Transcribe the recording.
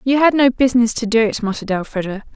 You had no business to do it, muttered Elfrida.